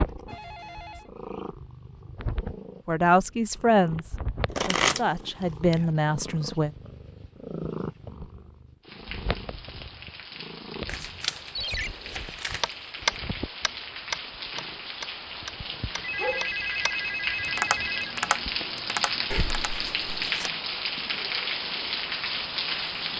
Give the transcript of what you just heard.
Twardowski's friends, for such had been the master's wish.